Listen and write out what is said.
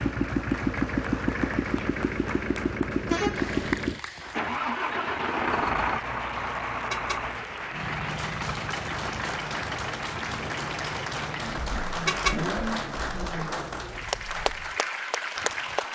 (no speech)